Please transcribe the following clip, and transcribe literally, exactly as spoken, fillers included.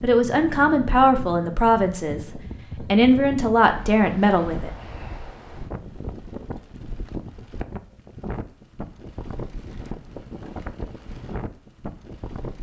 but it was uncommon powerful in the provinces, and Inverin Talot daren't meddle with it.